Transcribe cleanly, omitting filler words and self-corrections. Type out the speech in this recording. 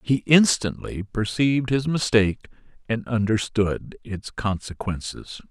He instantly perceived his mistake and understood its consequences.